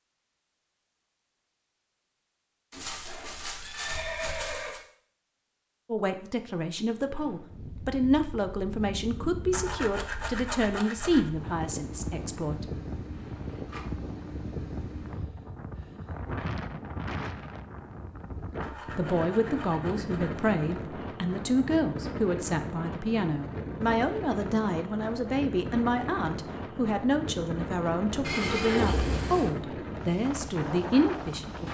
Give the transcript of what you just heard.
Await the declaration of the poll, but enough local information could be secured to determine the scene of Hyacinth's exploit. The boy with the goggles who had prayed, and the two girls who had sat by the piano. My own mother died when I was a baby, and my aunt, who had no children of her own, took me to bring up. Behold, there stood the inefficient little